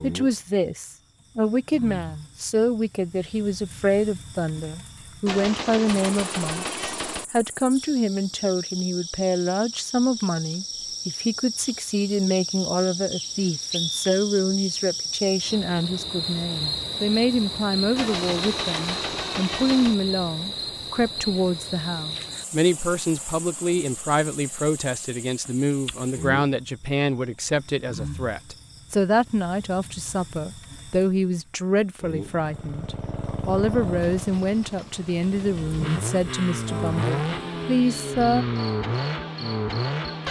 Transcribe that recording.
It was this: a wicked man, so wicked that he was afraid of thunder, who went by the name of Monks, had come to him and told him he would pay a large sum of money if he could succeed in making Oliver a thief and so ruin his reputation and his good name. They made him climb over the wall with them, and pulling him along, crept towards the house. Many persons publicly and privately protested against the move on the ground that Japan would accept it as a threat. So that night after supper, though he was dreadfully frightened, Oliver rose and went up to the end of the room and said to Mr. Bumble, "Please, sir."